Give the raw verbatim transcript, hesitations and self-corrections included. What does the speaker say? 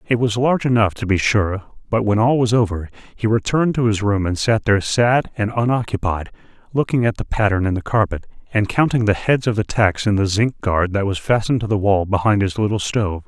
It was large enough to be sure, but when all was over, he returned to his room and sat there sad and unoccupied, looking at the pattern in the carpet, and counting the heads of the tacks in the zinc guard that was fastened to the wall behind his little stove.